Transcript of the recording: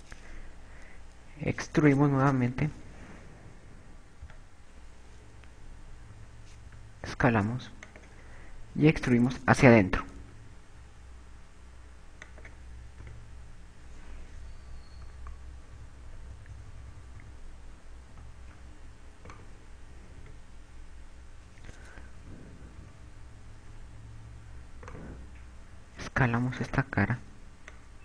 Extruimos nuevamente, escalamos y extruimos hacia adentro. Escalamos esta cara